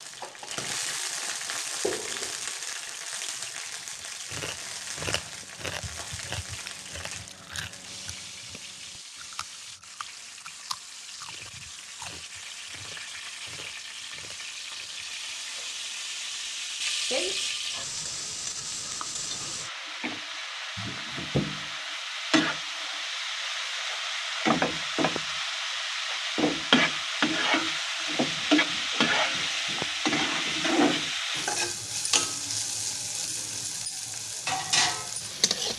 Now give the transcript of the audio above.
(no speech)